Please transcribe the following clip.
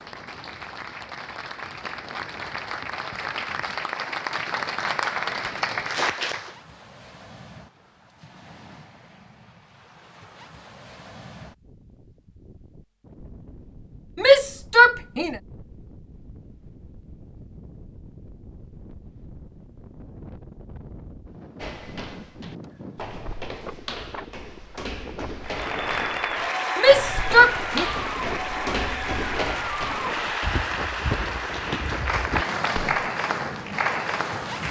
Penis.